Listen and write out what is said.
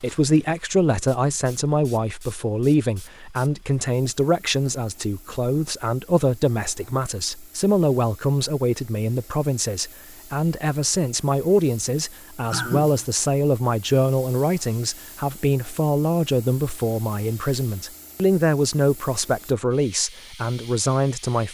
It was the extra letter I sent to my wife before leaving, and contains directions as to clothes and other domestic matters. Similar welcomes awaited me in the provinces, and ever since my audiences, as well as the sale of my journal and writings, have been far larger than before my imprisonment. Feeling there was no prospect of release, and resigned to my